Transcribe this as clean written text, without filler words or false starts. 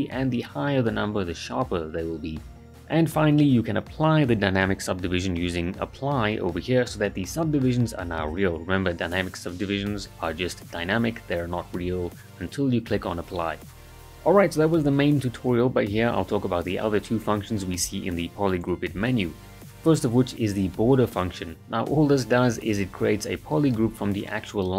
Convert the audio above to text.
and the higher the number, the sharper they will be. And finally, you can apply the dynamic subdivision using apply over here so that the subdivisions are now real. Remember, dynamic subdivisions are just dynamic, they're not real until you click on apply. Alright, so that was the main tutorial, but here I'll talk about the other two functions we see in the PolyGroupIt menu. First of which is the border function. Now all this does is it creates a polygroup from the actual